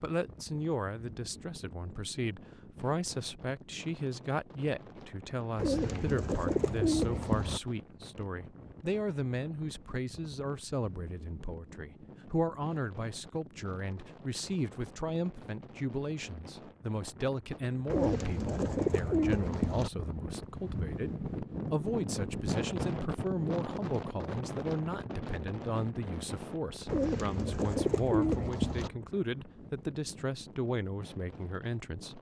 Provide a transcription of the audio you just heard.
But let Senora, the distressed one, proceed, for I suspect she has got yet to tell us the bitter part of this so far sweet story. They are the men whose praises are celebrated in poetry, who are honored by sculpture and received with triumphant jubilations. The most delicate and moral people, they are generally also the most cultivated, avoid such positions and prefer more humble callings that are not dependent on the use of force. Drums once more, from which they concluded that the distressed duenna was making her entrance.